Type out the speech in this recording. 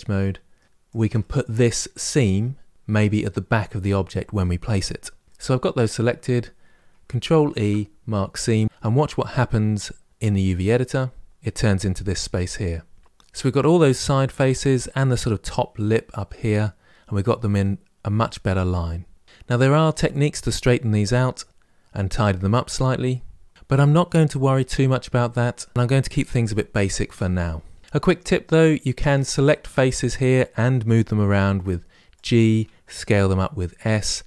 mode, we can put this seam maybe at the back of the object when we place it. So I've got those selected, Control E, mark seam, and watch what happens in the UV editor. It turns into this space here. So we've got all those side faces and the sort of top lip up here, and we've got them in a much better line. Now there are techniques to straighten these out and tidy them up slightly, but I'm not going to worry too much about that, and I'm going to keep things a bit basic for now. A quick tip though, you can select faces here and move them around with G, scale them up with S,